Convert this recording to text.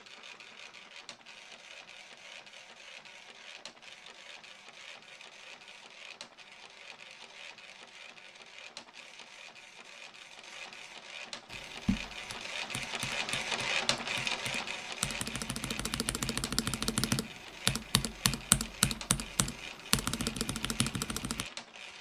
(no speech)